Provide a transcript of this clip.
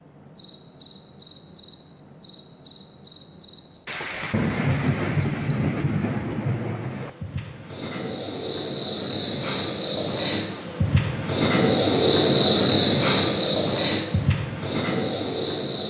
(no speech)